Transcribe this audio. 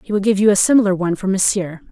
He will give you a similar one from Monsieur.